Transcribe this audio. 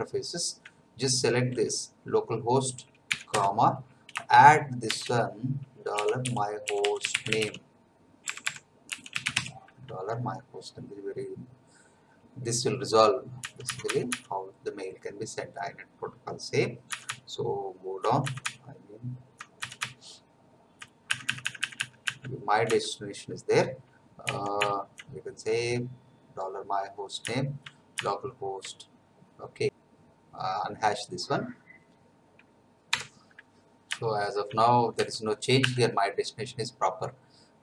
interfaces. Just select this localhost, comma, add this one $myhostname. $myhostname is very. This will resolve basically how the mail can be sent. INET protocol same. So go down. My destination is there. You can say $myhostname, localhost. Okay, unhash this one. So as of now, there is no change here. My destination is proper.